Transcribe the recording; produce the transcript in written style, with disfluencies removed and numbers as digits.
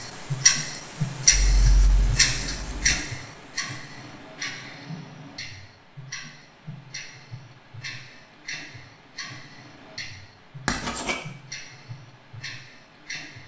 (no speech)